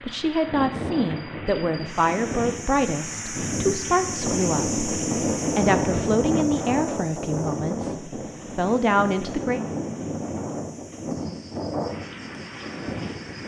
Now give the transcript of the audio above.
but she had not seen that where the fire burned brightest, 2 sparks flew up, and after floating in the air for a few moments, fell down into the great